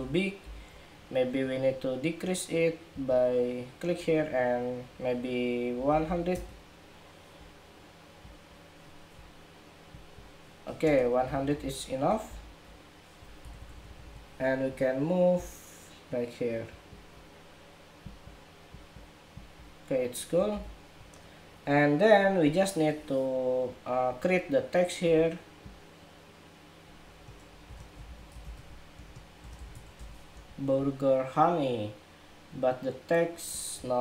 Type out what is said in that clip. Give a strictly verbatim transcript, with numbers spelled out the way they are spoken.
big. Maybe we need to decrease it by click here and maybe one hundred. Okay, one hundred is enough, and we can move right here. Okay, it's cool. And then we just need to uh, create the text here. Burger honey, but the text not